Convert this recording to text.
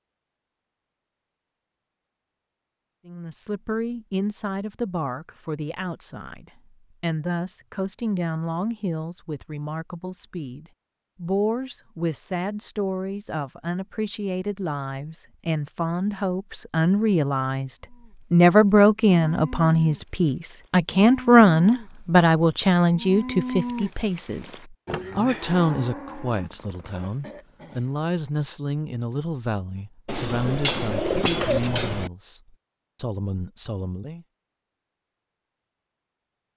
using the slippery inside of the bark for the outside, and thus coasting down long hills with remarkable speed. Bores with sad stories of unappreciated lives and fond hopes unrealized never broke in upon his peace. I can't run, but I will challenge you to 50 paces. Our town is a quiet little town, and lies nestling in a little valley surrounded by pretty green hills. Solomon solemnly.